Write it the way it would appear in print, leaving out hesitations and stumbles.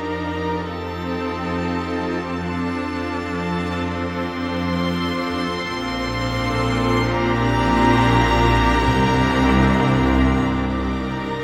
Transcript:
(no speech)